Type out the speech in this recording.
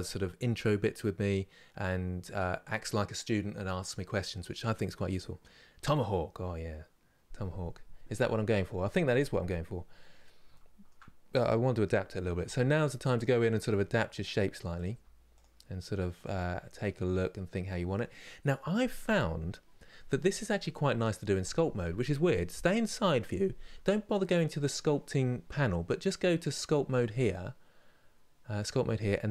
sort of intro bits with me and acts like a student and asks me questions, which I think is quite useful. Tomahawk, oh yeah, Tomahawk. Is that what I'm going for? I think that is what I'm going for. But I want to adapt it a little bit. So now's the time to go in and sort of adapt your shape slightly and sort of take a look and think how you want it. Now I've found that this is actually quite nice to do in sculpt mode, which is weird. Stay in side view, don't bother going to the sculpting panel, but just go to sculpt mode here, and